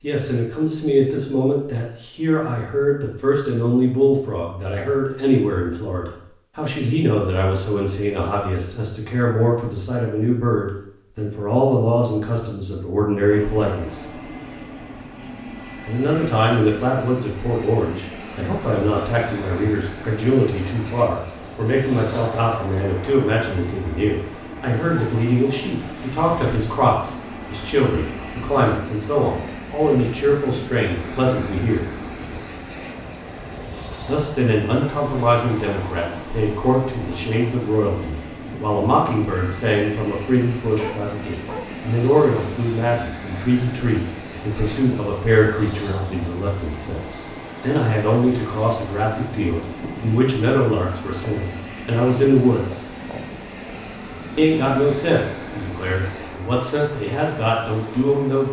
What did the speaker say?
Yes, and it comes to me at this moment that here I heard the first and only bullfrog that I heard anywhere in Florida. How should he know that I was so insane a hobbyist as to care more for the sight of a new bird than for all the laws and customs of ordinary politeness? At another time, in the flat woods of Port Orange, I hope I am not taxing my reader's credulity too far, or making myself out a man of too imaginative a view, I heard the bleating of sheep. He talked of his crops, his children, the climate, and so on, all in a cheerful strain, pleasant to hear. Thus did an uncompromising democrat pay court to the shades of royalty, while a mockingbird sang from a fringe bush by the gate, and an oriole flew madly from tree to tree in pursuit of a fair creature of the reluctant sex. Then I had only to cross a grassy field in which meadowlarks were singing, and I was in the woods. "He ain't got no sense," he declared. "And what sense they has got don't do 'em no